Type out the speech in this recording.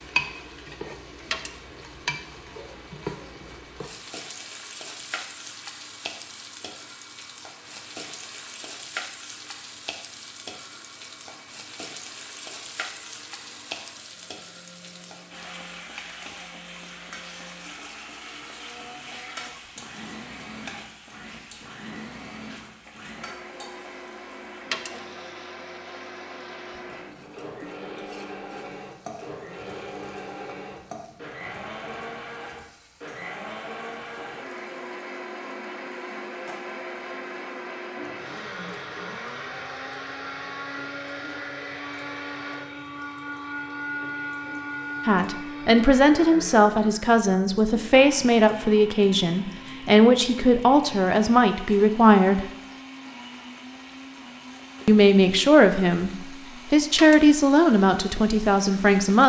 hat, and presented himself at his cousin's with a face made up for the occasion, and which he could alter as might be required. You may make sure of him. His charities alone amount to 20,000 francs a month.